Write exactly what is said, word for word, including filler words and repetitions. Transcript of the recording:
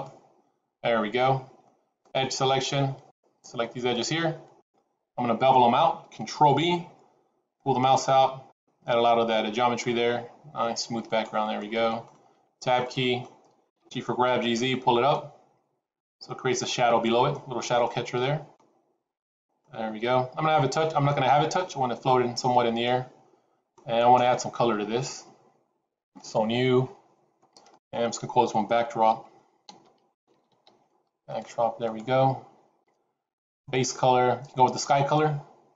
There we go. Edge selection. Select these edges here. I'm going to bevel them out. Control B. Pull the mouse out. Add a lot of that geometry there. Nice smooth background. There we go. Tab key. G for grab, G Z. Pull it up. So it creates a shadow below it. Little shadow catcher there. There we go. I'm gonna have it touch. I'm not gonna have it touch. I want it floating somewhat in the air, and I want to add some color to this. So new, and I'm just gonna call this one backdrop. Backdrop. There we go. Base color. Go with the sky color.